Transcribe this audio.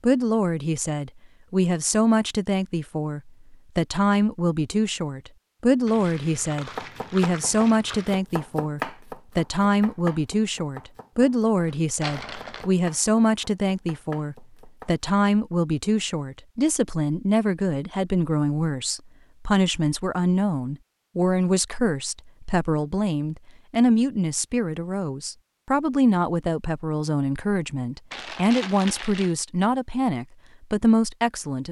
"Good Lord," he said, "we have so much to thank thee for. The time will be too short." "Good Lord," he said, "we have so much to thank thee for. The time will be too short." "Good Lord," he said, "we have so much to thank thee for. The time will be too short." Discipline, never good, had been growing worse. Punishments were unknown. Warren was cursed, Pepperell blamed, and a mutinous spirit arose, probably not without Pepperell's own encouragement, and at once produced not a panic, but the most excellent